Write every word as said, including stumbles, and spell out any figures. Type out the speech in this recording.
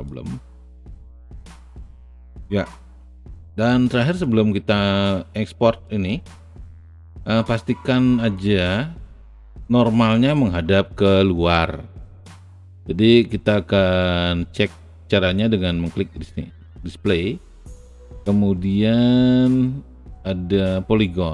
problem. Ya. Dan terakhir sebelum kita ekspor ini, uh, pastikan aja normalnya menghadap ke luar. Jadi kita akan cek caranya dengan mengklik di sini, display. Kemudian ada polygon.